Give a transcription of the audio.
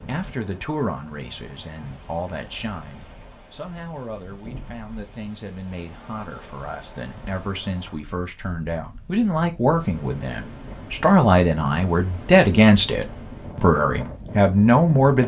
After the Turon races and all that shine, somehow or other we'd found that things had been made hotter for us than ever since we first turned out. We didn't like working with them. Starlight and I were dead against it. For have no morbid